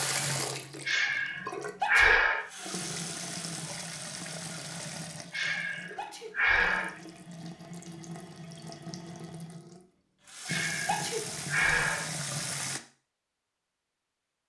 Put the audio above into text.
(no speech)